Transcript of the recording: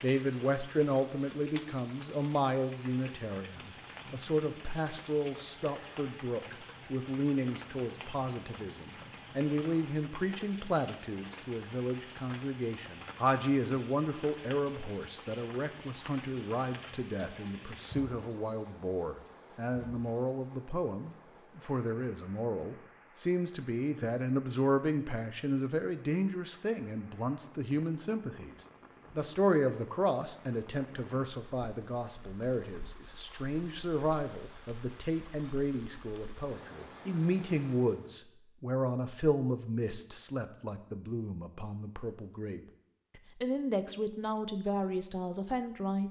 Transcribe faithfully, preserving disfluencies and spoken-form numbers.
David Westren ultimately becomes a mild Unitarian, a sort of pastoral Stopford Brooke with leanings towards positivism, and we leave him preaching platitudes to a village congregation. Haji is a wonderful Arab horse that a reckless hunter rides to death in the pursuit of a wild boar. And the moral of the poem, for there is a moral, seems to be that an absorbing passion is a very dangerous thing and blunts the human sympathies. The story of the cross, an attempt to versify the gospel narratives, is a strange survival of the Tate and Brady school of poetry. In meeting woods, whereon a film of mist slept like the bloom upon the purple grape. An index written out in various styles of handwriting